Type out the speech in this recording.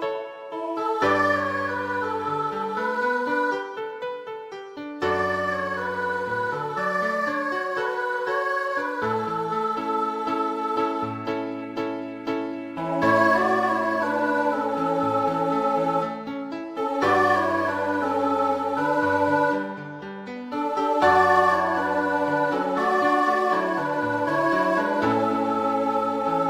(no speech)